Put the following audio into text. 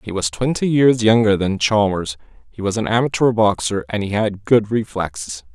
He was 20 years younger than Chalmers. He was an amateur boxer and he had good reflexes.